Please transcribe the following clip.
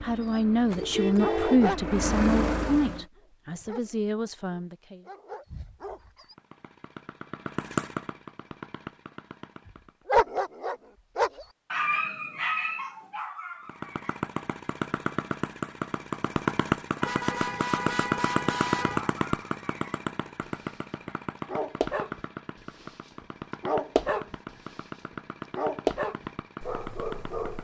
How do I know that she will not prove to be some old knight?" As the Vizier was firm, the Caliph